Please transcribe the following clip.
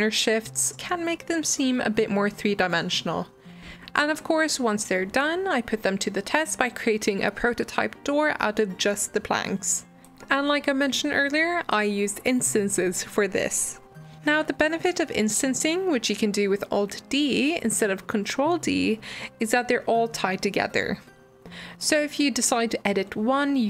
shifts can make them seem a bit more three-dimensional. And of course, once they're done, I put them to the test by creating a prototype door out of just the planks. And like I mentioned earlier, I used instances for this. Now the benefit of instancing, which you can do with Alt-D instead of Control-D, is that they're all tied together. So if you decide to edit one, you